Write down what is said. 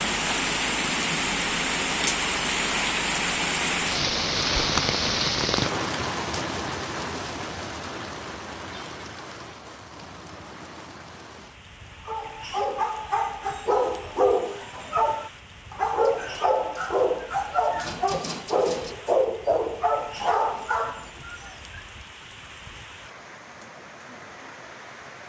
(no speech)